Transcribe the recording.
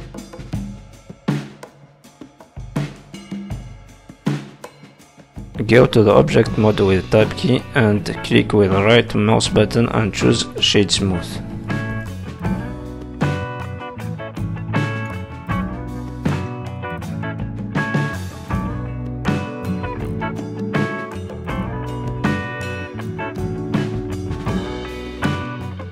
Go to the object mode with tab key and click with the right mouse button and choose Shade Smooth.